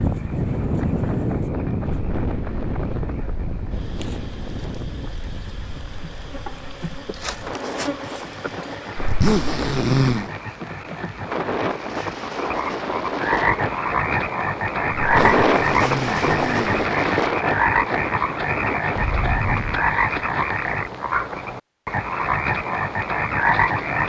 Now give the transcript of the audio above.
(no speech)